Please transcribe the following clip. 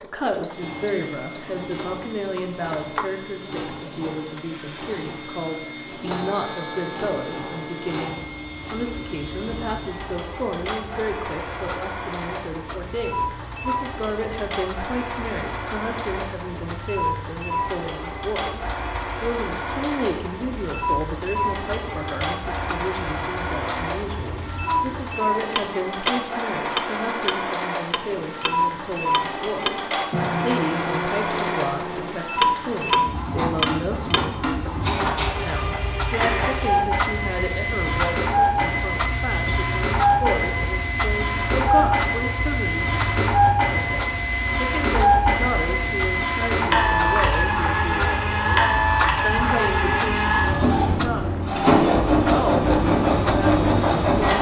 The cut, which is very rough, has a Bacchanalian ballad characteristic of the Elizabethan period, called The Knot of Good Fellows, and beginning, on this occasion, the passage, though stormy, is very quick, for it lasted only 34 days. Mrs. Garbutt had been twice married, her husbands having been sailors during the Napoleonic Wars. Rhoda was plainly a convivial soul, but there is no pipe for her, and such provision was no doubt unusual. Mrs. Garbutt had been twice married, her husbands having been sailors during the Napoleonic Wars. Ladies, when pipes are brought, affect to school. They allow no smoke except to now. She asked Dickens if she had ever read a sentence from trash was one of his boys, and exclaimed, "Oh God, what a servant!" Dickens has two daughters who are decidedly from the way, dined by invitation from his daughter. Oh,